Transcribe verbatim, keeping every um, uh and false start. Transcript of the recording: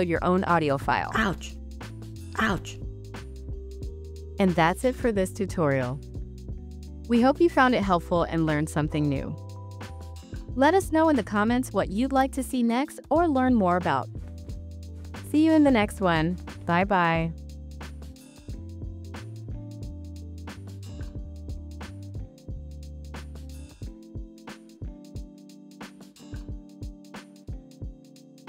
your own audio file. Ouch. Ouch. And that's it for this tutorial. We hope you found it helpful and learned something new. Let us know in the comments what you'd like to see next or learn more about. See you in the next one. Bye-bye.